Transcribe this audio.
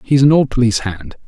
He's an old police hand,